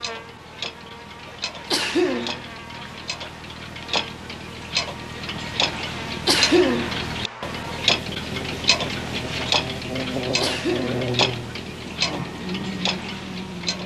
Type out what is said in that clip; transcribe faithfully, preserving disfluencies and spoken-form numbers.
(no speech)